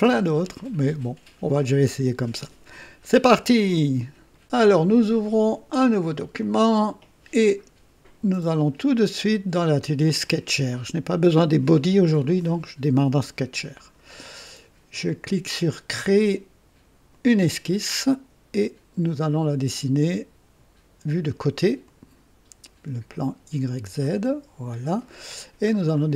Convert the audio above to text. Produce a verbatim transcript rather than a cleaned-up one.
plein d'autres, mais bon, on va déjà essayer comme ça. C'est parti! Alors, nous ouvrons un nouveau document et nous allons tout de suite dans l'atelier Sketcher. Je n'ai pas besoin des bodies aujourd'hui, donc je démarre dans Sketcher. Je clique sur Créer une esquisse et nous allons la dessiner vue de côté, le plan Y Z, voilà, et nous allons